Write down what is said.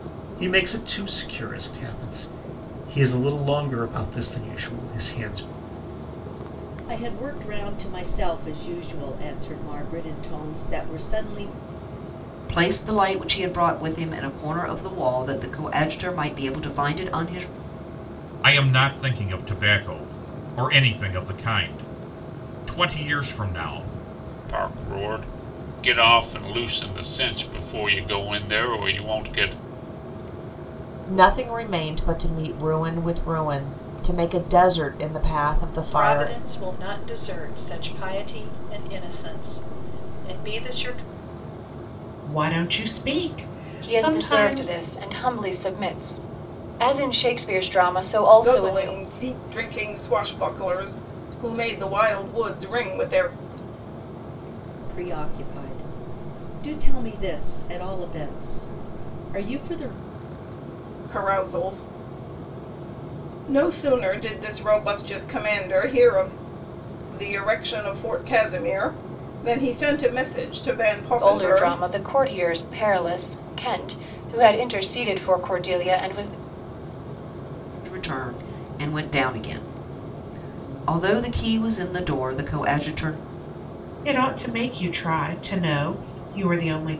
He makes it too secure as it happens. He is a little longer about this than usual. His hands... I had worked round to myself as usual, answered Margaret in tones that were suddenly... Placed the light which he had brought with him in a corner of the wall that the coadjutor might be able to find it on his... I am not thinking of tobacco, or anything of the kind. 20 years from now. Park roared. Get off and loosen the cinch before you go in there, or you won't get... Nothing remained but to meet ruin with ruin, to make a desert in the path of the fire. Providence will not desert such piety and innocence. And be this your... Why don't you speak? He has deserved this, and humbly submits. As in Shakespeare's drama, so also in the... deep-drinking swashbucklers who made the wild woods ring with their... Preoccupied. Do tell me this, at all events. Are you for the... carousals? No sooner did this robustious commander hear of the erection of Fort Casimir than he sent a message to Van Poffenburgh. Older drama, the courtiers Perilous, Kent, who had interceded for Cordelia and was... returned and went down again. Although the key was in the door, the coadjutor... It ought to make you try to know you are the only